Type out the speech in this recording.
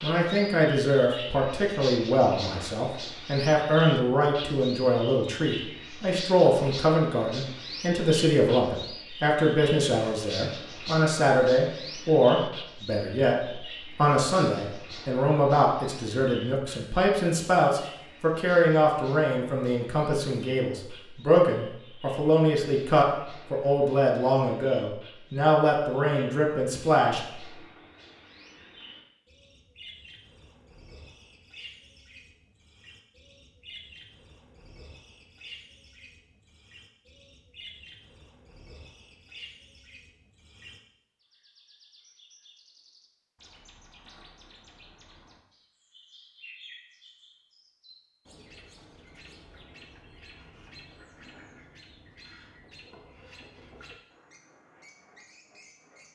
when I think I deserve particularly well myself, and have earned the right to enjoy a little treat, I stroll from Covent Garden into the city of London, after business hours there, on a Saturday, or, better yet, on a Sunday, and roam about its deserted nooks and pipes and spouts for carrying off the rain from the encompassing gables, broken or feloniously cut for old lead long ago, now let the rain drip and splash.